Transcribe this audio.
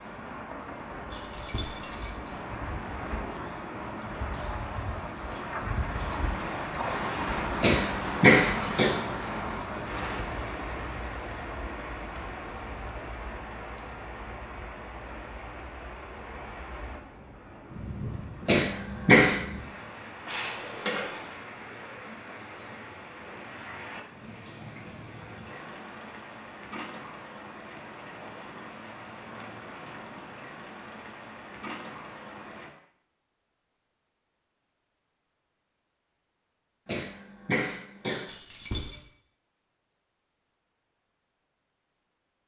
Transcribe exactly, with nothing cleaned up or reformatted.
(no speech)